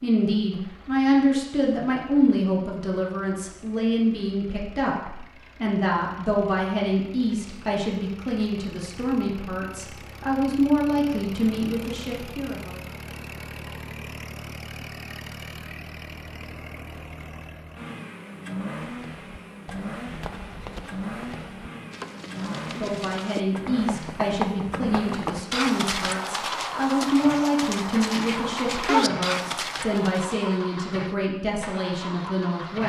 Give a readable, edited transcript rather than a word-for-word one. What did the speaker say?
Indeed, I understood that my only hope of deliverance lay in being picked up, and that, though by heading east I should be clinging to the stormy parts, I was more likely to meet with the ship hereabouts. Though by heading east I should be clinging to the stormy parts, I was more likely to meet with the ship hereabouts than by sailing into the great desolation of the Northwest.